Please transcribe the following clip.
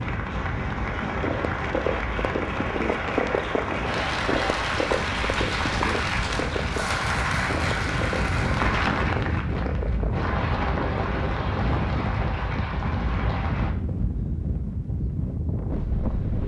(no speech)